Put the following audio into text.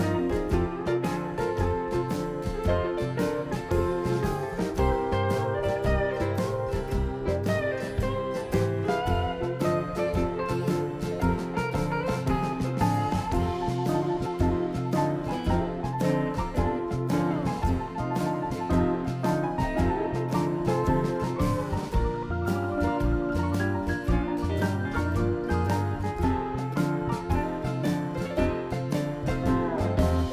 (no speech)